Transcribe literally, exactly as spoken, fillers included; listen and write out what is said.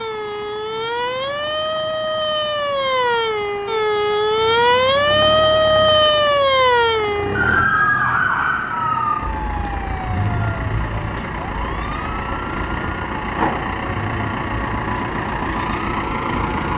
(no speech)